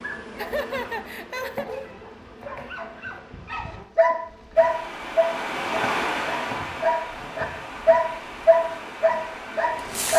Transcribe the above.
(no speech)